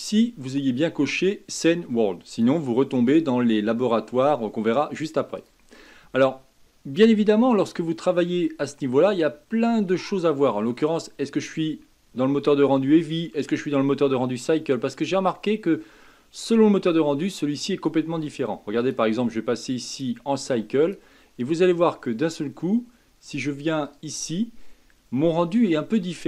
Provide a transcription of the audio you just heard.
si vous ayez bien coché Scene World. Sinon, vous retombez dans les laboratoires qu'on verra juste après. Alors, bien évidemment, lorsque vous travaillez à ce niveau-là, il y a plein de choses à voir. En l'occurrence, est-ce que je suis dans le moteur de rendu Heavy? Est-ce que je suis dans le moteur de rendu Cycle? Parce que j'ai remarqué que selon le moteur de rendu, celui-ci est complètement différent. Regardez, par exemple, je vais passer ici en Cycle. Et vous allez voir que d'un seul coup, si je viens ici, mon rendu est un peu différent.